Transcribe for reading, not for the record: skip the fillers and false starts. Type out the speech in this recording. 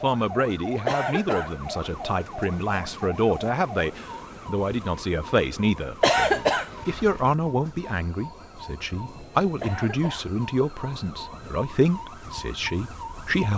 Farmer Brady have neither of them such a tight prim lass for a daughter, have they? Though I did not see her face, neither. If your honour won't be angry, said she, I will introduce her into your presence, for I think, says she has